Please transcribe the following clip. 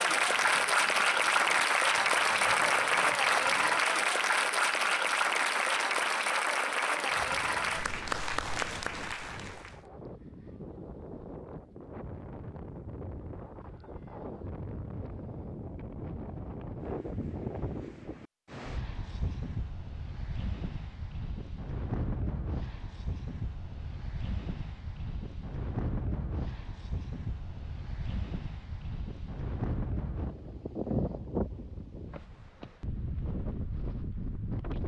(no speech)